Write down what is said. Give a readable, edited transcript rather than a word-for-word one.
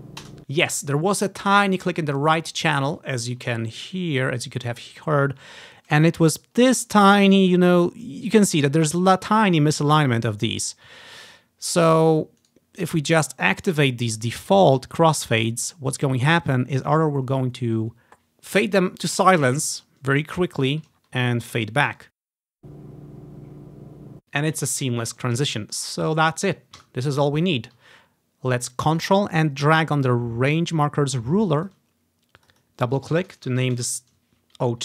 Yes, there was a tiny click in the right channel, as you can hear, as you could have heard. And it was this tiny, you know, you can see that there's a tiny misalignment of these. So if we just activate these default crossfades, what's going to happen is we're going to fade them to silence very quickly and fade back. And it's a seamless transition. So that's it. This is all we need. Let's control and drag on the range markers ruler. Double click to name this O2.